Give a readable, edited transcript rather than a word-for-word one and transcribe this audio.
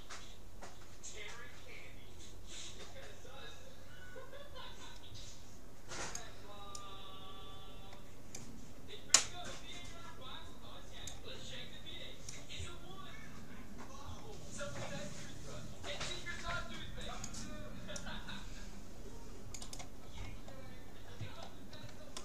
(no speech)